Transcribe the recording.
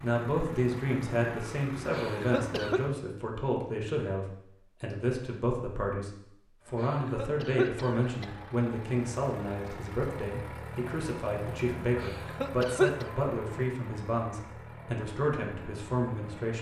Now both these dreams had the same several events that Joseph foretold they should have, and this to both the parties. For on the third day before mentioned, when the king solemnized his birthday, he crucified the chief baker, but set the butler free from his bonds, and restored him to his former administration.